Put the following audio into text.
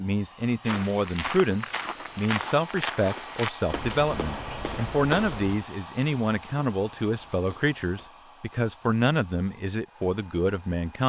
means anything more than prudence, means self-respect or self-development. And for none of these is anyone accountable to his fellow creatures, because for none of them is it for the good of mankind.